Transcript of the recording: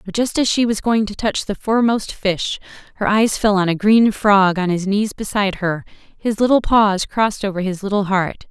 But just as she was going to touch the foremost fish, her eyes fell on a green frog on his knees beside her. His little paws crossed over his little heart.